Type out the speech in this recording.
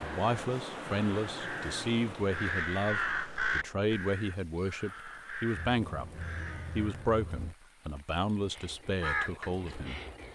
Wifeless, friendless, deceived where he had loved, betrayed where he had worshipped, he was bankrupt. He was broken, and a boundless despair took hold of him.